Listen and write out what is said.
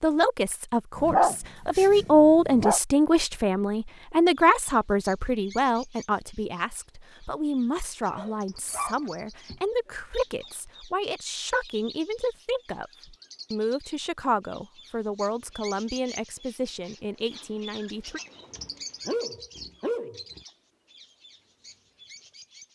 The locusts, of course, a very old and distinguished family, and the grasshoppers are pretty well and ought to be asked. But we must draw a line somewhere, and the crickets, why, it's shocking even to think of. Moved to Chicago for the World's Columbian Exposition in 1893.